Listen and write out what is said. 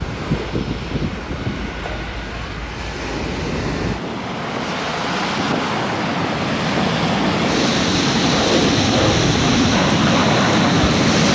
(no speech)